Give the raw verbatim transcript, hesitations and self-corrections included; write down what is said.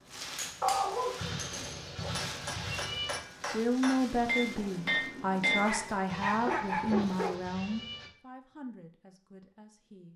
Will no better be, I trust I have within my realm five hundred as good as he.